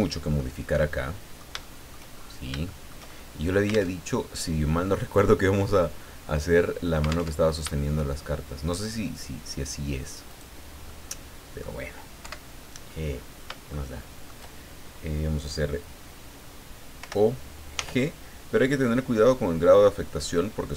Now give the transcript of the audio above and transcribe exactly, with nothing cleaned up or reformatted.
mucho que modificar acá. Sí. Y yo le había dicho, si mal no recuerdo, que íbamos a hacer la mano que estaba sosteniendo las cartas. No sé si, si, si así es. Pero bueno. Eh, ¿Qué más da? Eh, vamos a hacer O, G. Pero hay que tener cuidado con el grado de afectación porque